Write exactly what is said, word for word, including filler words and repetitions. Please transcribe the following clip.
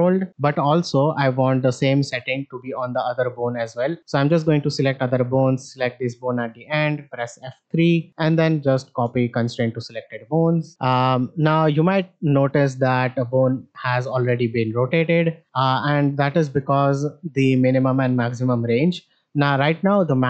but also I want the same setting to be on the other bone as well. So I'm just going to select other bones, select this bone at the end, press F three, and then just copy constraint to selected bones. Um, now you might notice that a bone has already been rotated, uh, and that is because the minimum and maximum range. Now right now the